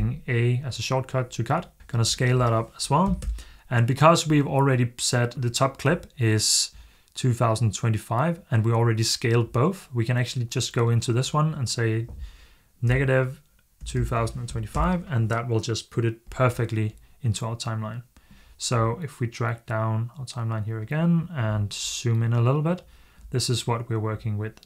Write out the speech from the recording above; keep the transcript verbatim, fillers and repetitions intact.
A as a shortcut to cut. Gonna scale that up as well. And because we've already set the top clip is two thousand twenty-five and we already scaled both, we can actually just go into this one and say negative two thousand twenty-five, and that will just put it perfectly into our timeline. So if we drag down our timeline here again and zoom in a little bit, this is what we're working with